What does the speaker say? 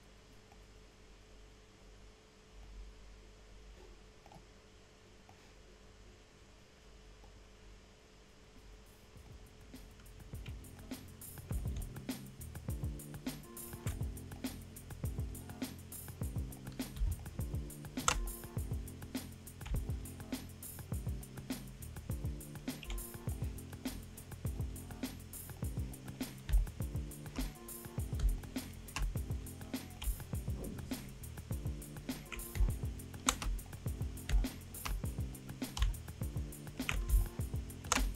(no speech)